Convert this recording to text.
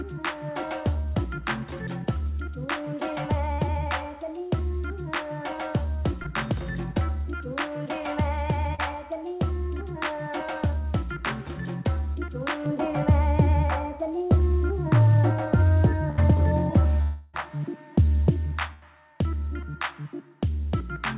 (no speech)